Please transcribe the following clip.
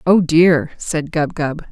"Oh dear," said Gub-Gub.